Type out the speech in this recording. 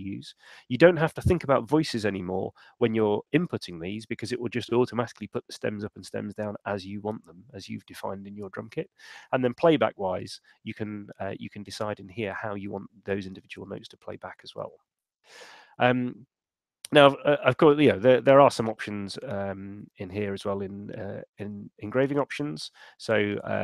use. You don't have to think about voices anymore when you're inputting these, because it will just automatically put the stems up and stems down as you want them, as you've defined in your drum kit. And then playback wise, you can decide in here how you want those individual notes to play back as well. Now, of course, there are some options in here as well in engraving options. So